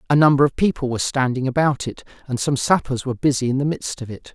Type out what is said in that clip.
A number of people were standing about it, and some sappers were busy in the midst of it.